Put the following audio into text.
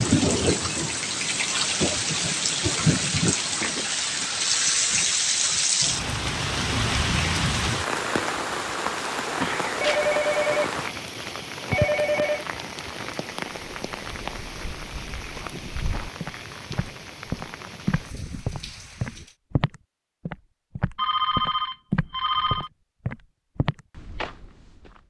(no speech)